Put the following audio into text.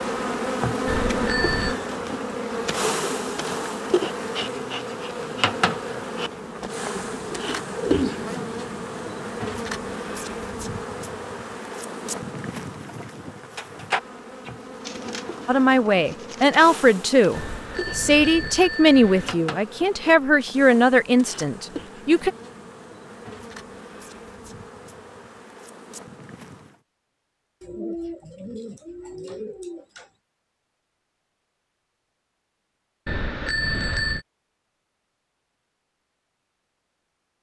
Out of my way. And Alfred, too. Sadie, take Minnie with you. I can't have her here another instant. You can...